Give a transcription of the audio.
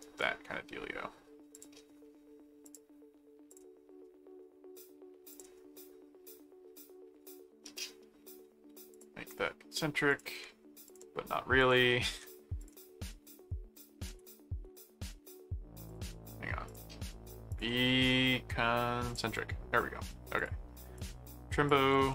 that kind of dealio. Make that concentric, but not really. Hang on. Be concentric. There we go. Okay. Trimbo.